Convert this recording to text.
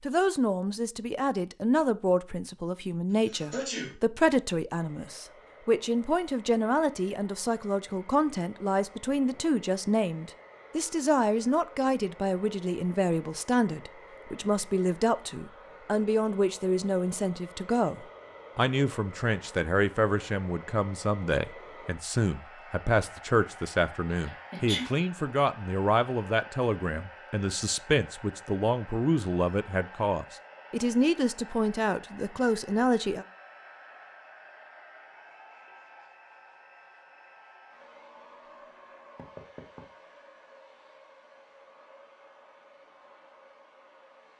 To those norms is to be added another broad principle of human nature, the predatory animus, which in point of generality and of psychological content lies between the two just named. This desire is not guided by a rigidly invariable standard, which must be lived up to, and beyond which there is no incentive to go. I knew from Trench that Harry Feversham would come someday, and soon. I passed the church this afternoon. He had clean forgotten the arrival of that telegram, and the suspense which the long perusal of it had caused. It is needless to point out the close analogy of